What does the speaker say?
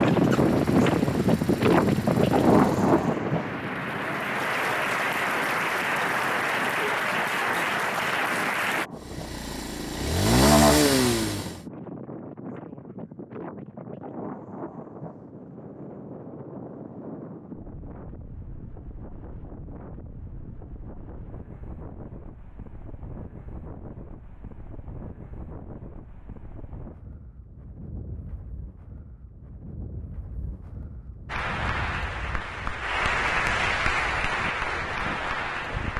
(no speech)